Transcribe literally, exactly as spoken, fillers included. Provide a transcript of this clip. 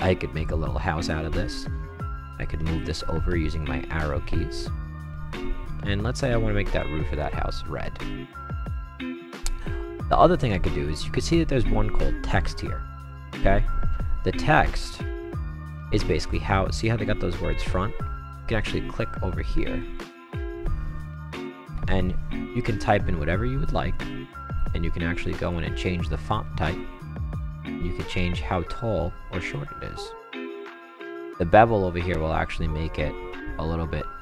I could make a little house out of this. I could move this over using my arrow keys. And let's say I want to make that roof of that house red. The other thing I could do is you could see that there's one called text here. Okay? The text is basically how, see how they got those words front? You can actually click over here. And you can type in whatever you would like. And you can actually go in and change the font type. You can change how tall or short it is. The bevel over here will actually make it a little bit